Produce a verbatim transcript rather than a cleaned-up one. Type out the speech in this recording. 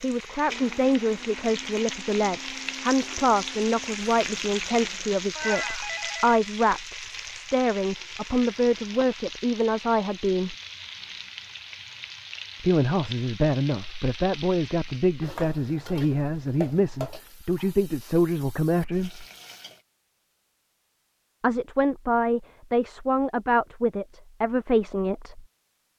He was crouching dangerously close to the lip of the ledge, hands clasped and knuckles white with the intensity of his grip, eyes rapt, staring, upon the verge of worship even as I had been. Stealing horses is bad enough, but if that boy has got the big dispatches you say he has and he's missing, don't you think that soldiers will come after him? As it went by, they swung about with it, ever facing it.